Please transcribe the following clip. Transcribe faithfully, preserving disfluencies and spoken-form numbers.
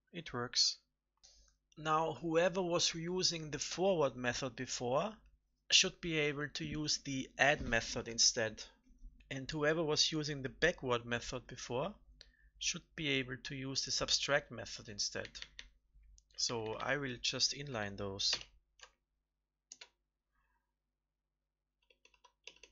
It works. Now whoever was using the forward method before should be able to use the add method instead. And whoever was using the backward method before should be able to use the subtract method instead. So I will just inline those.